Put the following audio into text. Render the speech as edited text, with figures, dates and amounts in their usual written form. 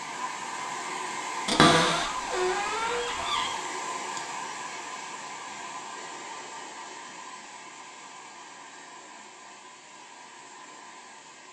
(no speech)